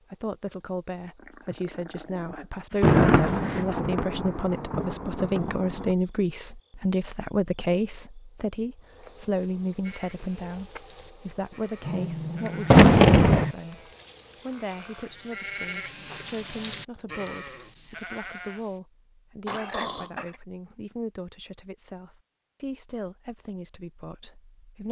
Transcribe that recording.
I thought little Colbert, as you said just now, had passed over my love and left the impression upon it of a spot of ink or a stain of grease. And if that were the case, said he, slowly moving his head up and down, if that were the case, what would you do, my friend? When there, he touched another spring, which opened, not a board, but a block of the wall, and he went out by that opening, leaving the door to shut of itself. See still, everything is to be bought.